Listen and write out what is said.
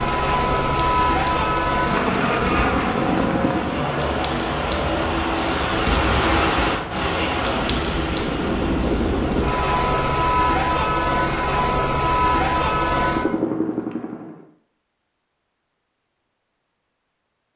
(no speech)